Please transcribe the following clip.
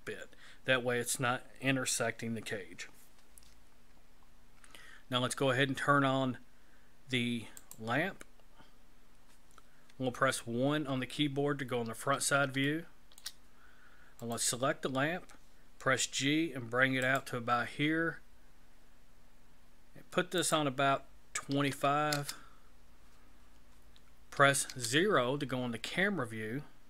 bit. That way it's not intersecting the cage. Now let's go ahead and turn on the lamp. We'll press 1 on the keyboard to go on the front side view. And let's select the lamp, press G and bring it out to about here. Put this on about 25. Press 0 to go on the camera view.